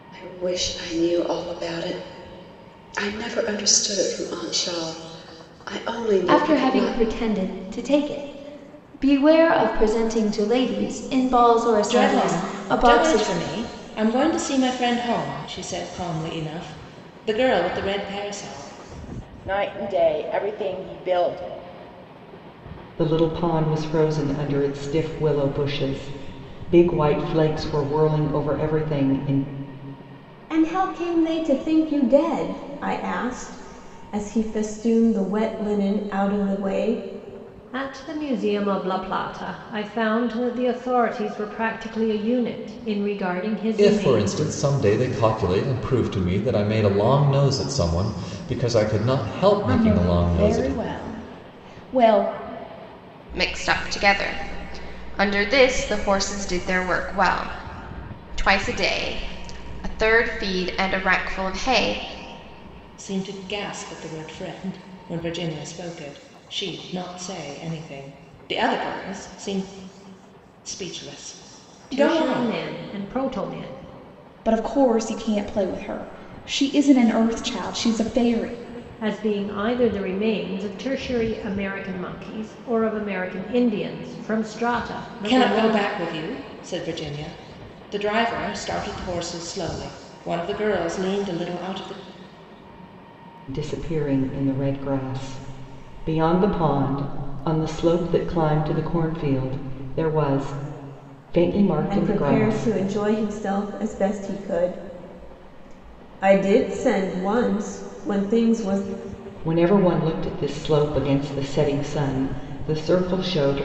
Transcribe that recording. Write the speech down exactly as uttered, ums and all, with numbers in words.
I wish I knew all about it. I never understood it from Aunt Shaw. I only knew after having not... pretended to take it. Beware of presenting to ladies in balls or assemblies a box of... for me. I'm going to see my friend home, she said calmly enough. The girl with the red parasol. Night and day, everything he built. The little pond was frozen under its stiff willow bushes. Big white flakes were whirling over everything in... And how came they to think you dead? I asked, as he festooned the wet linen out of the way. At the Museum of La Plata, I found that the authorities were practically a unit in regarding his If, remains. For instance, someday they calculate and prove to me that I made a long nose at someone because I could not help making a long nose at him. Very well. Well, mixed up together. Under this, the horses did their work well. Twice a day, a third feed and a rackful of hay. Seemed to gasp at the word friend when Virginia spoke it. She did not say anything. The other girls seemed speechless. Tertiary men and proto-men. But of course you can't play with her. She isn't an Earth child, she's a fairy. As being either the remains of tertiary American monkeys or of American Indians from strata. Can I go back with you? Said Virginia. The driver started the horses slowly. One of the girls leaned a little out of the... disappearing in the red grass. Beyond the pond, on the slope that climbed to the cornfield, there was, faintly marked in the grass... And prepared to enjoy himself as best he could. I did send once, when things was... Whenever one looked at this slope against the setting sun, the circle showed